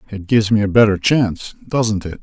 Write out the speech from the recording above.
It gives me a better chance, doesn't it?